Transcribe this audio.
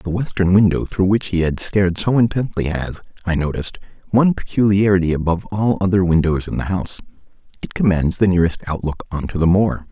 The western window through which he had stared so intently has, I noticed, one peculiarity above all other windows in the house. It commands the nearest outlook onto the moor.